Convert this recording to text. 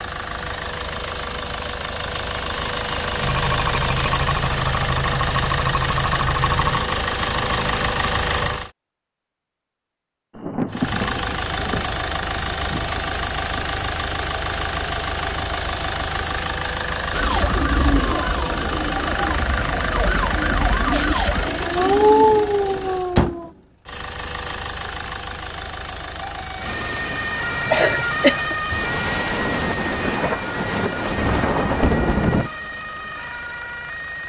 (no speech)